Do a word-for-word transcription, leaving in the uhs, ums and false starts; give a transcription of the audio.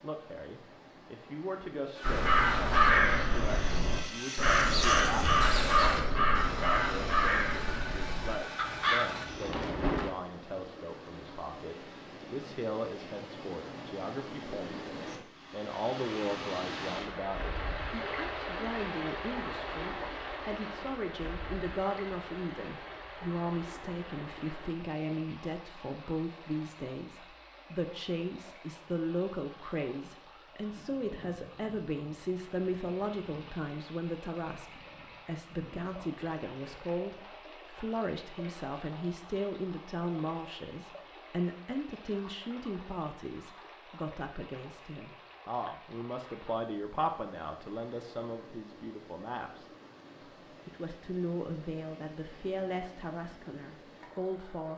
Look, Harry, if you were to go straight correct, you would press the last button, which is start, or switch to play. Then, Silverton, drawing a telescope from his pocket, this hill is henceforth geography point, and all the world lies round about it. The axe-grinding industry had its origin in the Garden of Eden. You are mistaken if you think I am in debt for both these days. The chase is the local craze, and so it has ever been since the mythological times when the Tarasque, as the gouty dragon was called, flourished himself and his tail in the town marshes, and entertained shooting parties got up against him. Ah, we must apply to your papa now to lend us some of his beautiful maps. It was to no avail that the fearless Tarasconer called for